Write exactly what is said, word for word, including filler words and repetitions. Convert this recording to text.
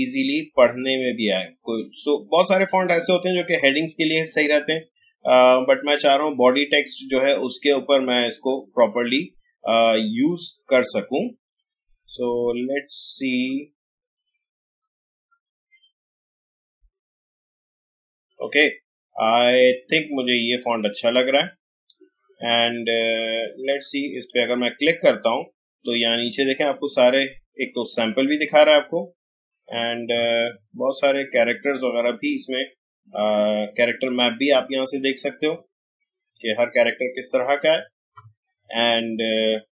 Easily पढ़ने में भी आए। कोई सो so, बहुत सारे फॉन्ट ऐसे होते हैं जो कि हेडिंग्स के लिए सही रहते हैं, बट uh, मैं चाह रहा हूँ बॉडी टेक्स्ट जो है उसके ऊपर मैं इसको प्रॉपरली यूज uh, कर सकूं। So let's see, okay I think मुझे ये फॉन्ट अच्छा लग रहा है एंड लेट्स सी इस पे अगर मैं क्लिक करता हूं तो यहाँ नीचे देखें आपको सारे, एक तो सैंपल भी दिखा रहा है आपको एंड uh, बहुत सारे कैरेक्टर्स वगैरह भी इसमें, कैरेक्टर मैप भी आप यहाँ से देख सकते हो कि हर कैरेक्टर किस तरह का है एंड uh,